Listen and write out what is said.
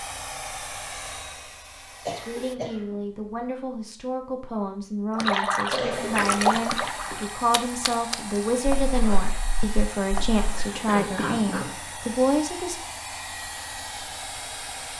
Reading eagerly the wonderful historical poems and romances written by a man who called himself the Wizard of the North, eager for a chance to try their hand. The boys of his